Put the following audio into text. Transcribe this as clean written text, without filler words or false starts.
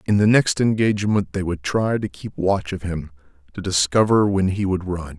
In the next engagement, they would try to keep watch of him, to discover when he would run.